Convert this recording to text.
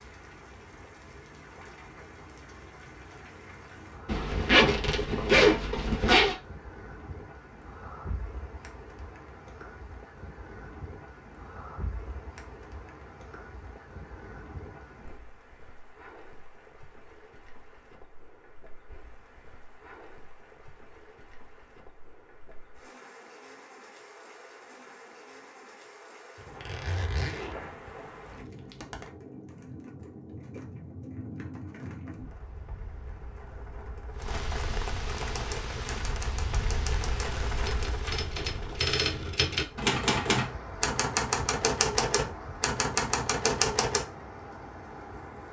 (no speech)